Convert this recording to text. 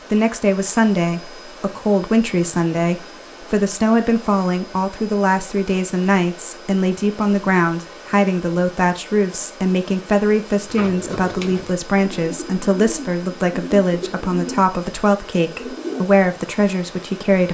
The next day was Sunday, a cold, wintry Sunday, for the snow had been falling all through the last 3 days and nights, and lay deep on the ground, hiding the low thatched roofs and making feathery festoons about the leafless branches, until Lisford looked like a village upon the top of a 12th cake, aware of the treasures which he carried